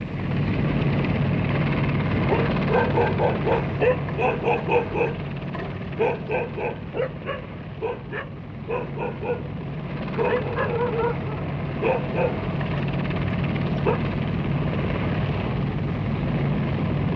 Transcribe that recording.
(no speech)